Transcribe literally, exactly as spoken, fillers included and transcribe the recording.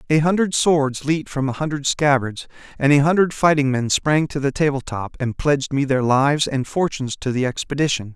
A hundred swords leaped from a hundred scabbards, and a hundred fighting men sprang to the tabletop and pledged me their lives and fortunes to the expedition.